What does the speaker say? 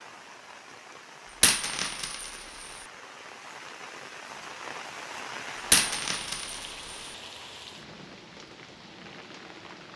(no speech)